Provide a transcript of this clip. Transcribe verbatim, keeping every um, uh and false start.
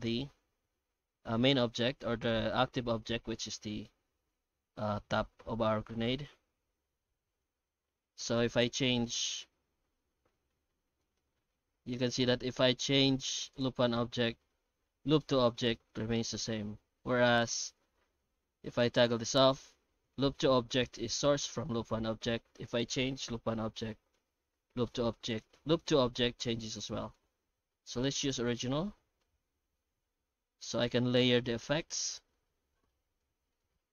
the uh, main object, or the active object, which is the uh, top of our grenade. So if I change, you can see that if I change loop one object, loop two object remains the same. Whereas if I toggle this off, loop two object is sourced from loop one object. If I change loop one object, loop two object, loop two object changes as well. So let's use original. So I can layer the effects.